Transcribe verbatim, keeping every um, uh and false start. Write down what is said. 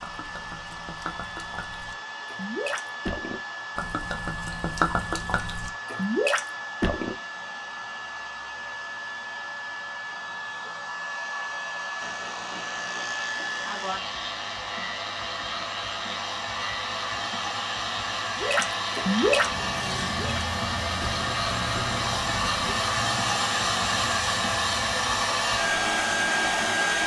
(no speech)